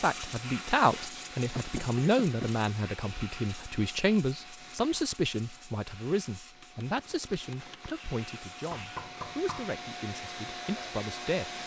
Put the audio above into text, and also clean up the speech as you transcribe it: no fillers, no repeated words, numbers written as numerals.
fact had leaked out, and it had become known that a man had accompanied him to his chambers, some suspicion might have arisen, and that suspicion would have pointed to John, who was directly interested in his brother's death.